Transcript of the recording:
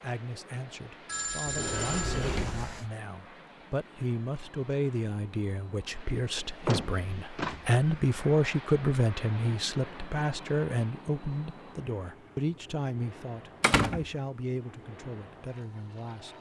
Agnes answered, "Father, why say not now?" But he must obey the idea which pierced his brain, and before she could prevent him, he slipped past her and opened the door. But each time he thought, "I shall be able to control it better than the last